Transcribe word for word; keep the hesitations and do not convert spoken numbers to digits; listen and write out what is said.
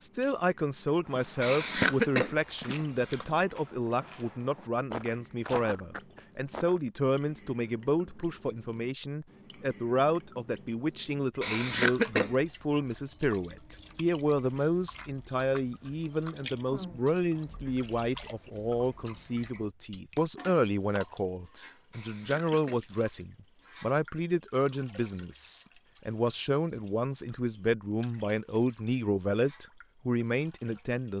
Still, I consoled myself with the reflection that the tide of ill luck would not run against me forever, and so determined to make a bold push for information at the route of that bewitching little angel, the graceful Missus Pirouette. Here were the most entirely even and the most brilliantly white of all conceivable teeth. It was early when I called, and the general was dressing, but I pleaded urgent business, and was shown at once into his bedroom by an old Negro valet, who remained in attendance